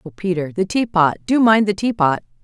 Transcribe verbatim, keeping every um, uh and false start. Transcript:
Well, Peter, the teapot. Do mind the teapot.